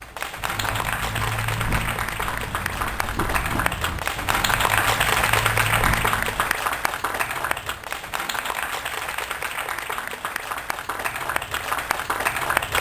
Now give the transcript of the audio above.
(no speech)